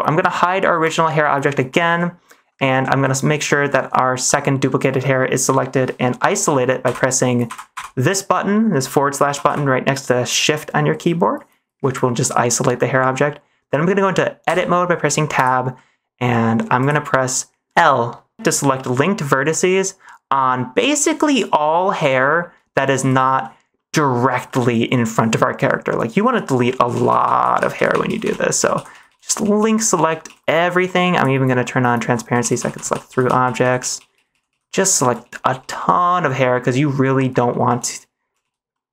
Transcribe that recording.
I'm going to hide our original hair object again, and I'm going to make sure that our second duplicated hair is selected and isolate it by pressing this button, this / button right next to Shift on your keyboard, which will just isolate the hair object. Then I'm going to go into edit mode by pressing Tab, and I'm going to press L to select linked vertices on basically all hair that is not directly in front of our character. Like, you want to delete a lot of hair when you do this, so just link select everything. I'm even going to turn on transparency so I can select through objects. Just select a ton of hair because you really don't want